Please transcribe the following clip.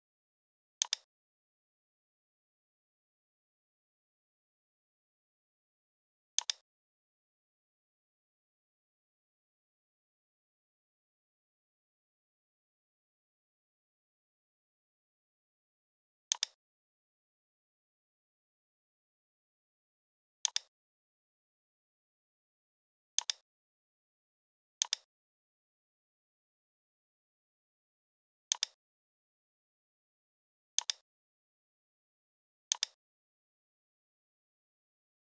(no speech)